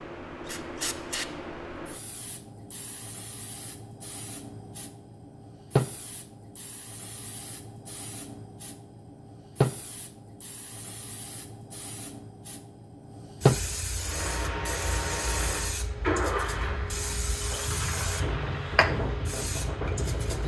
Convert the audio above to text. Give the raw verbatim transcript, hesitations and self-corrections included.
(no speech)